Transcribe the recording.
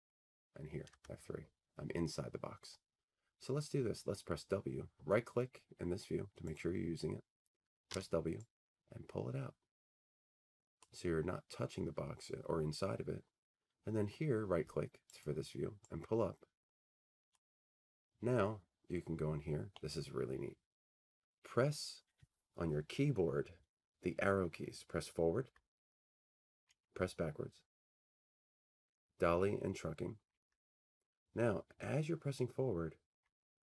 and here, F3. I'm inside the box. So let's do this. Let's press W, right click in this view to make sure you're using it. Press W and pull it out. So you're not touching the box or inside of it. And then here, right click for this view and pull up. Now you can go in here. This is really neat. Press on your keyboard the arrow keys. Press forward, press backwards, dolly and trucking. Now, as you're pressing forward,